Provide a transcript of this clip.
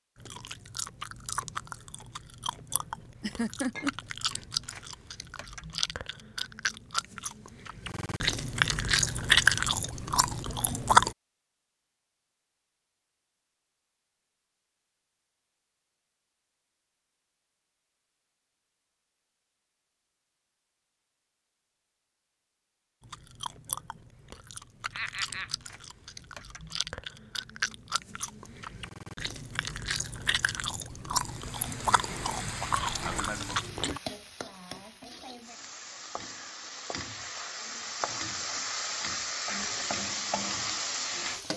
(no speech)